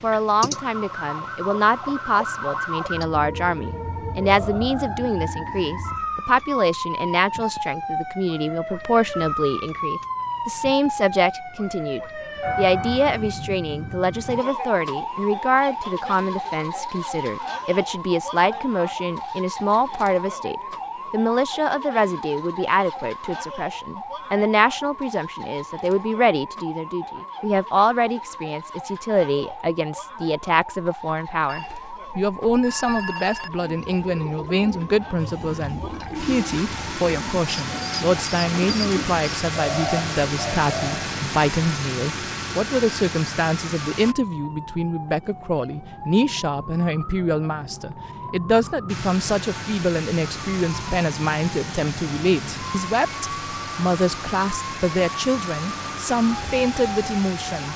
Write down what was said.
For a long time to come, it will not be possible to maintain a large army, and as the means of doing this increase, the population and natural strength of the community will proportionably increase. The same subject continued. The idea of restraining the legislative authority in regard to the common defense considered, if it should be a slight commotion in a small part of a state, the militia of the residue would be adequate to its suppression, and the national presumption is that they would be ready to do their duty. We have already experienced its utility against the attacks of a foreign power. You have only some of the best blood in England in your veins of good principles and piety for your caution. Lord Stein made no reply except by beating the devil's tattoo and biting his nails. What were the circumstances of the interview between Rebecca Crawley, knee sharp, and her imperial master? It does not become such a feeble and inexperienced pen as mine to attempt to relate. He's wept, mothers clasped their children, some fainted with emotion.